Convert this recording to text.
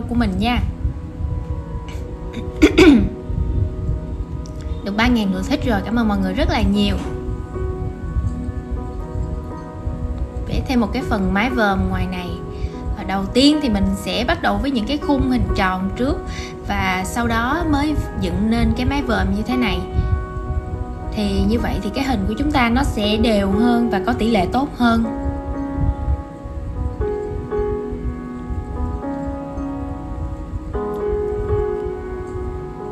của mình nha. Được 3.000 người thích rồi, cảm ơn mọi người rất là nhiều. Vẽ thêm một cái phần mái vòm ngoài này. Đầu tiên thì mình sẽ bắt đầu với những cái khung hình tròn trước, và sau đó mới dựng nên cái mái vòm như thế này. Thì như vậy thì cái hình của chúng ta nó sẽ đều hơn và có tỷ lệ tốt hơn.